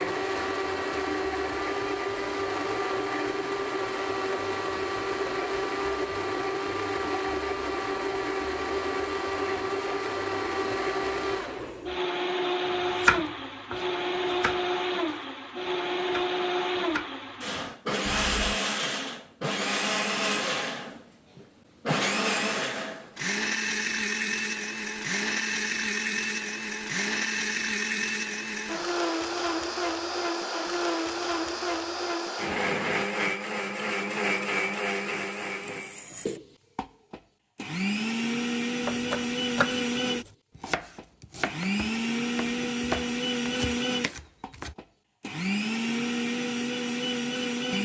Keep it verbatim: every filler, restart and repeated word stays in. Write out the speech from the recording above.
(no speech)